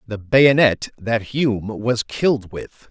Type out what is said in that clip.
the bayonet that Hume was killed with.